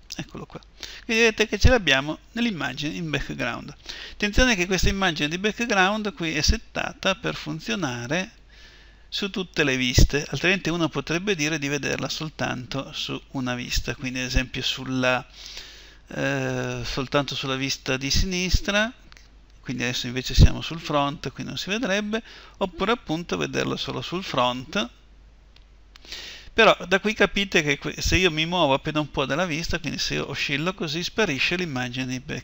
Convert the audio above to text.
Eccolo qua. Quindi vedete che ce l'abbiamo nell'immagine in background. Attenzione che questa immagine di background qui è settata per funzionare su tutte le viste, altrimenti uno potrebbe dire di vederla soltanto su una vista, quindi ad esempio soltanto sulla vista di sinistra, quindi adesso invece siamo sul front, qui non si vedrebbe, oppure appunto vederlo solo sul front. Però da qui capite che se io mi muovo appena un po' dalla vista, quindi se io oscillo così, sparisce l'immagine di background.